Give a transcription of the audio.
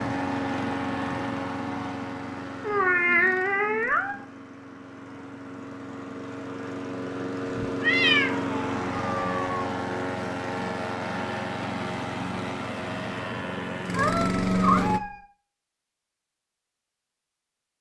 (no speech)